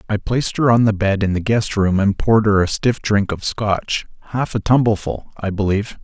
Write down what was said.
I placed her on the bed in the guest room and poured her a stiff drink of scotch. Half a tumbleful, I believe.